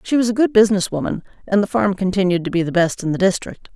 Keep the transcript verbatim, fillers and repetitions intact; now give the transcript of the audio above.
She was a good businesswoman, and the farm continued to be the best in the district.